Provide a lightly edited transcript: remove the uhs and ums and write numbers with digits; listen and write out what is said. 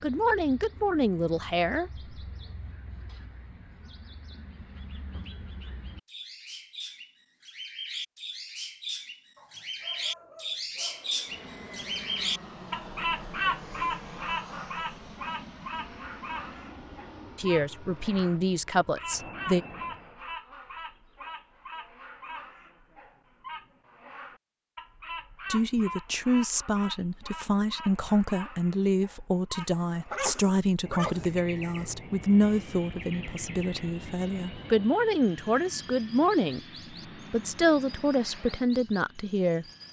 Good morning, little hare. Cheers, repeating these couplets. Duty of a true Spartan, to fight and conquer and live or to die, striving to conquer to the very last, with no thought of any possibility of failure. Good morning, Tortoise, good morning. But still the Tortoise pretended not to hear.